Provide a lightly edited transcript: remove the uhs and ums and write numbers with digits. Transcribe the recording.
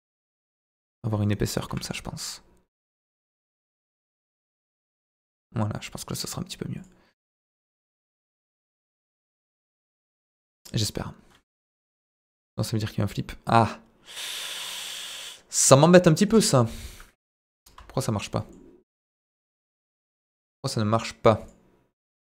Avoir une épaisseur comme ça, je pense. Voilà, je pense que là, ça sera un petit peu mieux. J'espère. Non, ça veut dire qu'il y a un flip. Ah! Ça m'embête un petit peu, ça. Pourquoi ça marche pas? Pourquoi ça ne marche pas?